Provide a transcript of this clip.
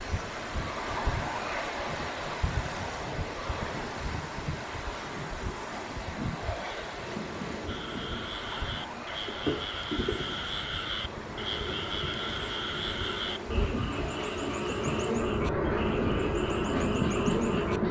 (no speech)